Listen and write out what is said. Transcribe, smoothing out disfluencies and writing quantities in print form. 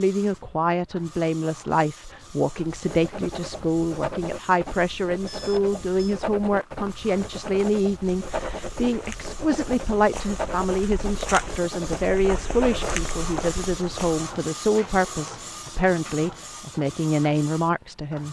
leading a quiet and blameless life, walking sedately to school, working at high pressure in school, doing his homework conscientiously in the evening, being exquisitely polite to his family, his instructors, and the various foolish people who visited his home for the sole purpose, apparently, of making inane remarks to him.